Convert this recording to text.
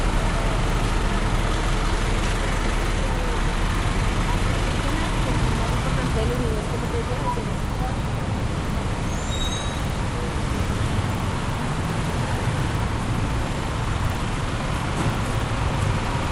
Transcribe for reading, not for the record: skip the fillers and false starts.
(no speech)